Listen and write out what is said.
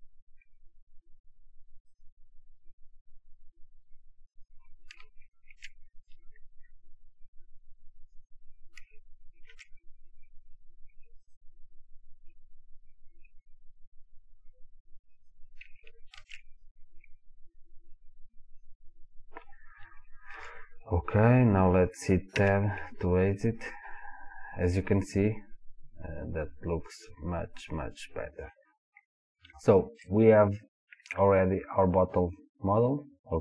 Okay, now let's hit tab to exit. As you can see, that looks much better. So we have already our bottle model.